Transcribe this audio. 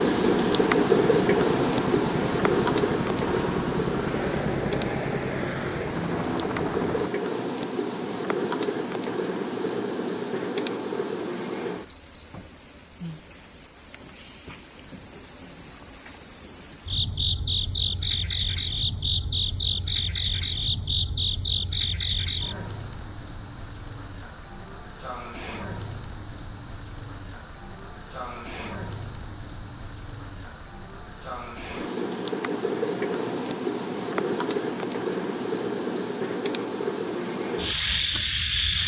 (no speech)